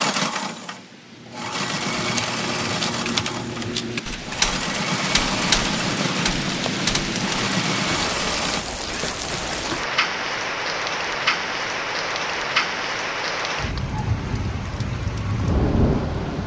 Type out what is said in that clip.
(no speech)